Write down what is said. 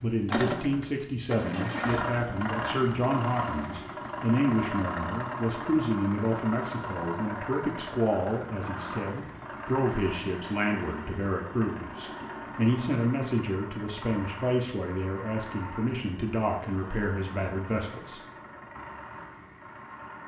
But in 1567, what happened that Sir John Hawkins, an English mariner, was cruising in the Gulf of Mexico when a terrific squall, as he said, drove his ships landward to Veracruz, and he sent a messenger to the Spanish viceroy there asking permission to dock and repair his battered vessels.